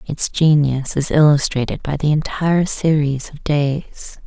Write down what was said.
Its genius is illustrated by the entire series of days